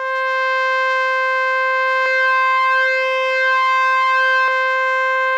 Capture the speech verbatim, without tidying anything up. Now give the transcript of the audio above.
(no speech)